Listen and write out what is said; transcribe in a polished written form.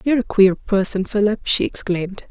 "You're a queer person, Philip," she exclaimed.